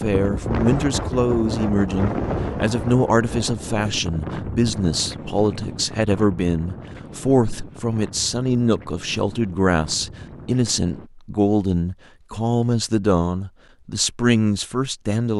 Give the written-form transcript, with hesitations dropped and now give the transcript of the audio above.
fair from winter's close emerging, as if no artifice of fashion, business, politics had ever been, forth from its sunny nook of sheltered grass, innocent, golden, calm as the dawn, the spring's first dandelion